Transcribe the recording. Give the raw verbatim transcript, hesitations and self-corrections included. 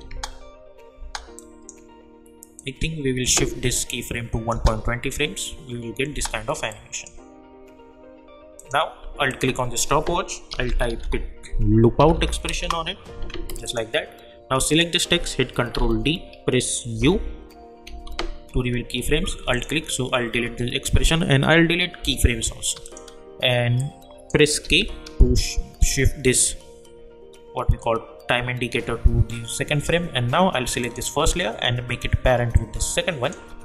I think we will shift this keyframe to one point two zero frames. We will get this kind of animation. Now I'll click on the stopwatch. I'll type it loop out expression on it, just like that. Now select this text, hit control D, press U to reveal keyframes. Alt click, so I'll delete the expression and I'll delete keyframes also. And press K to sh shift this what we call time indicator to the second frame. And now I'll select this first layer and make it parent with the second one.